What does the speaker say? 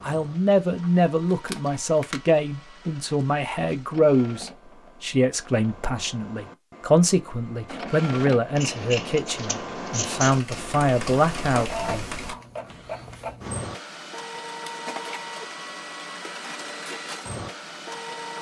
I'll never look at myself again until my hair grows," she exclaimed passionately. Consequently, when Marilla entered her kitchen and found the fire black out,